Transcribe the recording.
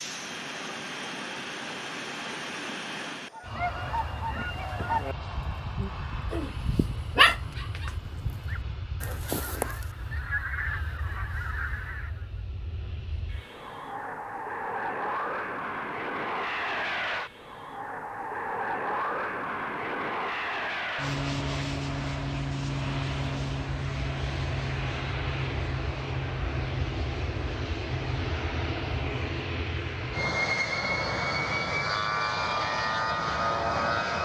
(no speech)